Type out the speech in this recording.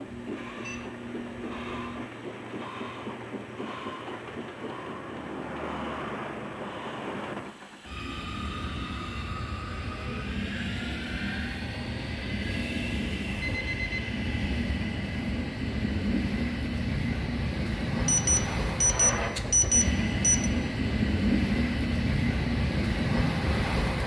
(no speech)